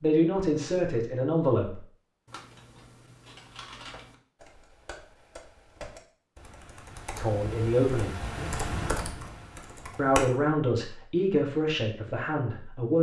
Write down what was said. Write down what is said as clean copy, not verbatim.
They do not insert it in an envelope. Torn in the opening. Crowding round us, eager for a shake of the hand, a word